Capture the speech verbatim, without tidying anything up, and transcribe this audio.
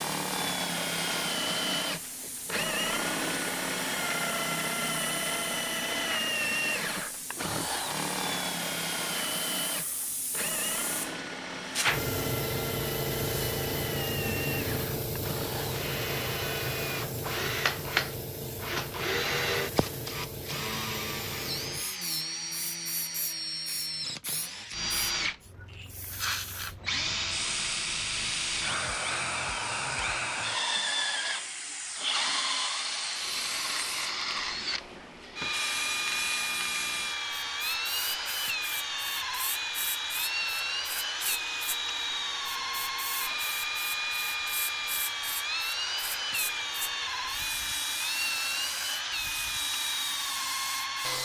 (no speech)